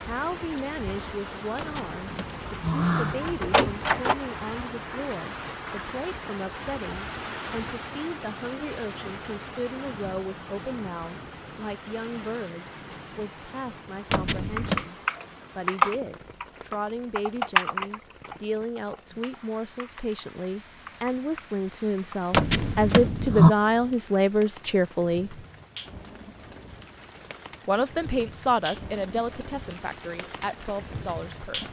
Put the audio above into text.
How he managed with one arm to keep the baby from screaming onto the floor, the plate from upsetting, and to feed the hungry urchins who stood in a row with open mouths, like young birds, was past my comprehension. But he did, trotting baby gently, dealing out sweet morsels patiently, and whistling to himself as if to beguile his labors cheerfully. One of them paints sawdust in a delicatessen factory at $12 per.